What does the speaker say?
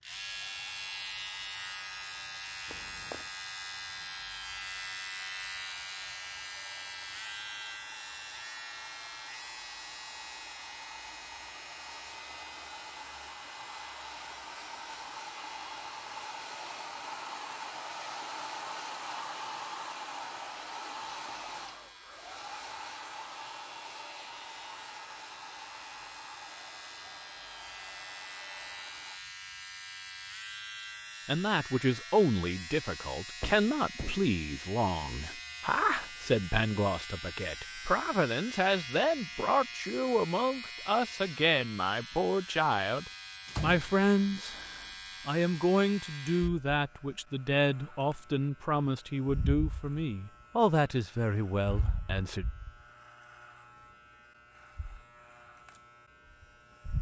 And that which is only difficult cannot please long. "Ha!" said Pangloss to Paquette, "Providence has then brought you amongst us again, my poor child." "My friends, I am going to do that which the dead often promised he would do for me." "All that is very well," answered